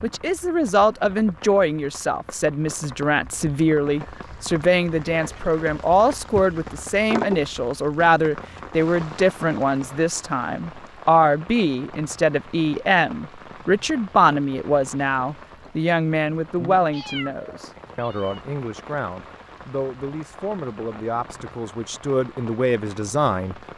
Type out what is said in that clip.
which is the result of enjoying yourself, said Mrs. Durant severely, surveying the dance program, all scored with the same initials, or rather, they were different ones this time. R.B. instead of E.M. Richard Bonamy it was now, the young man with the Wellington nose. Counter on English ground, though the least formidable of the obstacles which stood in the way of his design